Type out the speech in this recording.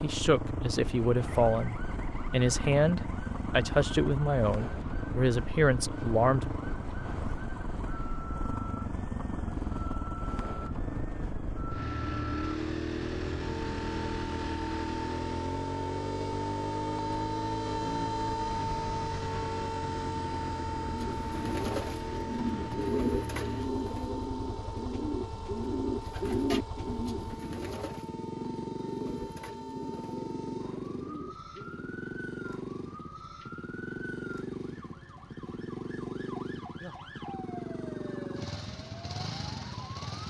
He shook as if he would have fallen. In his hand, I touched it with my own, for his appearance alarmed me.